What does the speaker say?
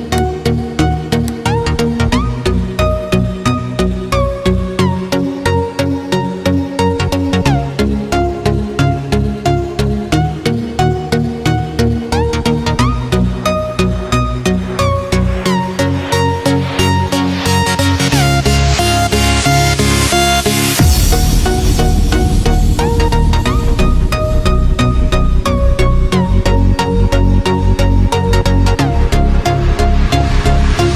(no speech)